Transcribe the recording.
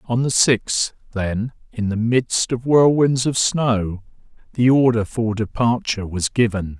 On the 6th, then, in the midst of whirlwinds of snow, the order for departure was given.